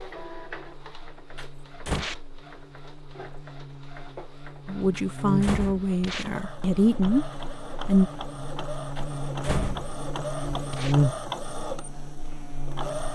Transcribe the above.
Would you find your way there? Get eaten, and...